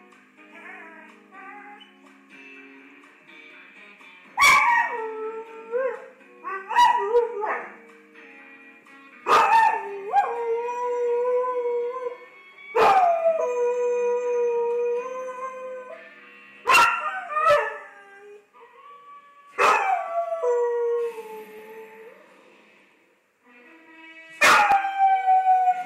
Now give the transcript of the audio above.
(no speech)